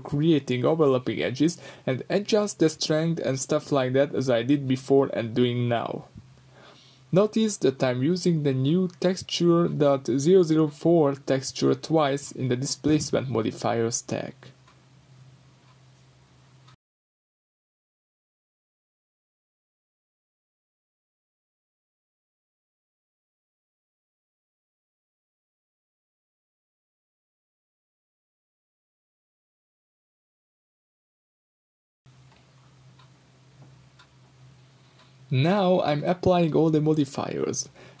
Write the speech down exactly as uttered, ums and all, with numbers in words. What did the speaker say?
creating overlapping edges and adjust the strength and stuff like that as I did before and doing now. Notice that I'm using the new texture dot zero zero four texture twice in the displacement modifier stack. Now I'm applying all the modifiers.